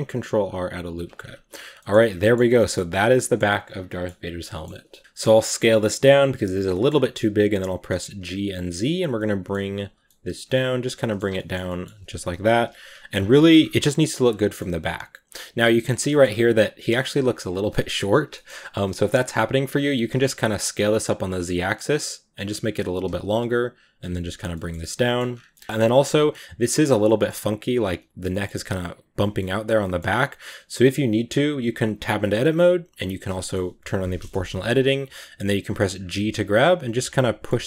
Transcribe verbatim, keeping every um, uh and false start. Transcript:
and Control R at a loop cut. All right, there we go. So that is the back of Darth Vader's helmet. So I'll scale this down because it is a little bit too big, and then I'll press G and Z, and we're going to bring this down, just kind of bring it down just like that. And really, it just needs to look good from the back. Now you can see right here that he actually looks a little bit short. Um, so if that's happening for you, you can just kind of scale this up on the Z axis and just make it a little bit longer, and then just kind of bring this down. And then also, this is a little bit funky, like the neck is kind of bumping out there on the back. So if you need to, you can tab into edit mode, and you can also turn on the proportional editing, and then you can press G to grab and just kind of push